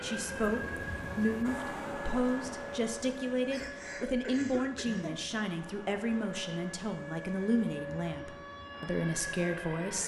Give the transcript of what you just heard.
She spoke, moved, posed, gesticulated, with an inborn genius shining through every motion and tone like an illuminating lamp. Whether in a scared voice,